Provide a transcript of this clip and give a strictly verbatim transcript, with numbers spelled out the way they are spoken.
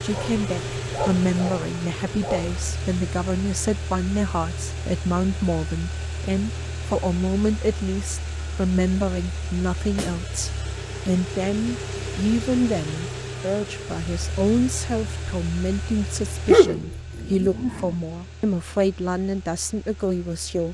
She came back, remembering the happy days when the governor sat by in their hearts at Mount Morven, and, for a moment at least, remembering nothing else. And then, even then, urged by his own self-tormenting suspicion, he looked for more. I'm afraid London doesn't agree with you.